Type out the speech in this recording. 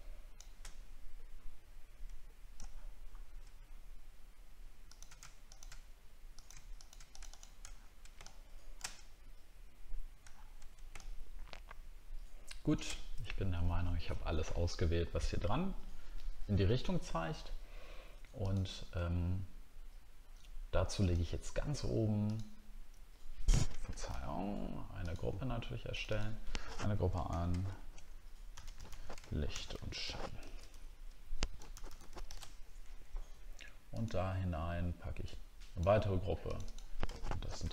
Gut, ich bin der Meinung, ich habe alles ausgewählt, was hier dran in die Richtung zeigt. Und dazu lege ich jetzt ganz oben, Verzeihung, eine Gruppe natürlich erstellen, eine Gruppe an Licht und Schatten. Und da hinein packe ich eine weitere Gruppe. Und das sind